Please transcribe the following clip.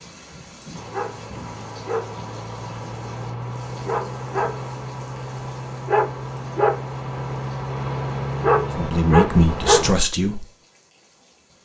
Simply make me distrust you.